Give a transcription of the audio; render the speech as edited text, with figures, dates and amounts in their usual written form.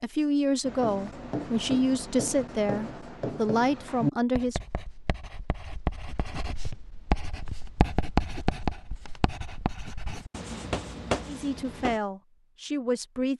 A few years ago, when she used to sit there, the light from under his easy to fail. She was breathing